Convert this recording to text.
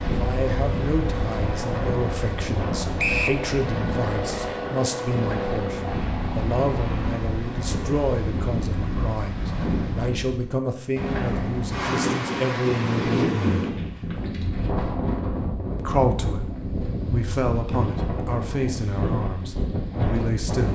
I have no ties and no affections. Hatred and vice must be my portion. The love of another will destroy the cause of my crimes, and I shall become a thing of whose existence everyone will be. Crawled to it. We fell upon it, our face in our arms, and we lay still,